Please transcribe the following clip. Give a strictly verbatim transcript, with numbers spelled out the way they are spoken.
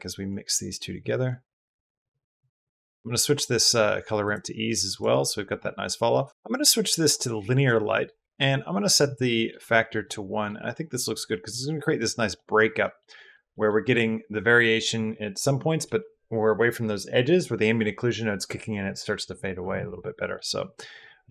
as we mix these two together. I'm going to switch this uh, color ramp to ease as well, so we've got that nice fall off. I'm going to switch this to linear light, and I'm going to set the factor to one. I think this looks good because it's going to create this nice breakup where we're getting the variation at some points, but when we're away from those edges where the ambient occlusion node's kicking in, it starts to fade away a little bit better. So